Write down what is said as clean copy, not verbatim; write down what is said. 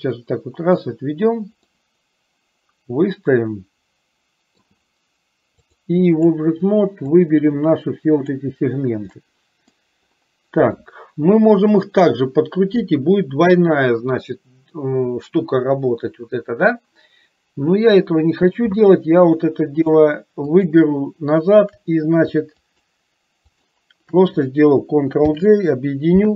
Сейчас вот так вот раз отведем, выставим. И в Object Mode выберем наши все вот эти сегменты. Так, мы можем их также подкрутить, и будет двойная, значит, штука работать. Вот это, да? Но я этого не хочу делать. Я вот это дело выберу назад и, значит, просто сделаю Ctrl-J, объединю.